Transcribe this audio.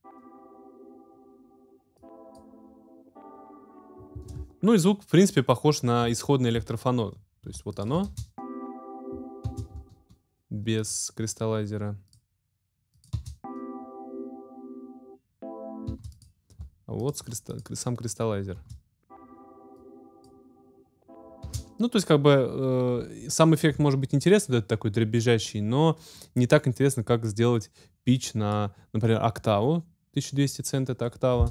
Ну и звук, в принципе, похож на исходный электрофонон. То есть вот оно. Без кристаллайзера. А вот сам кристаллайзер. Ну, то есть, как бы, сам эффект может быть интересный, это такой дребезжащий, но не так интересно, как сделать пич на, например, октаву. 1200 цент это октава.